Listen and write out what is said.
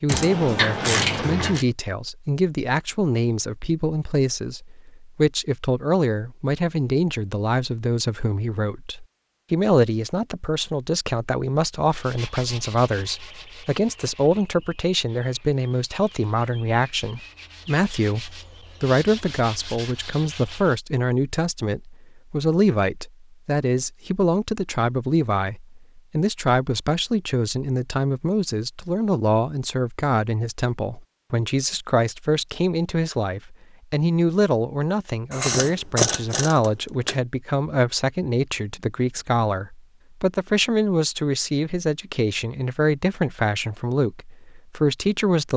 He was able, therefore, to mention details and give the actual names of people and places, which, if told earlier, might have endangered the lives of those of whom he wrote. Humility is not the personal discount that we must offer in the presence of others. Against this old interpretation there has been a most healthy modern reaction. Matthew, the writer of the Gospel, which comes the first in our New Testament, was a Levite, that is, he belonged to the tribe of Levi, and this tribe was specially chosen in the time of Moses to learn the law and serve God in his temple. When Jesus Christ first came into his life, and he knew little or nothing of the various branches of knowledge which had become of second nature to the Greek scholar. But the fisherman was to receive his education in a very different fashion from Luke, for his teacher was the